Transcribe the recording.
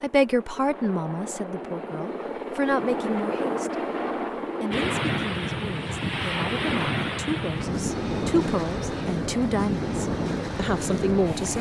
"I beg your pardon, Mamma," said the poor girl, "for not making more haste." And in speaking these words, there came out of her mouth 2 roses, 2 pearls, and 2 diamonds. "I have something more to say,"